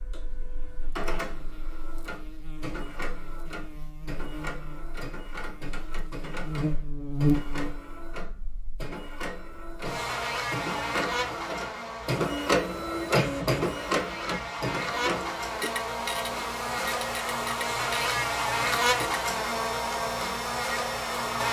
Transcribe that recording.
(no speech)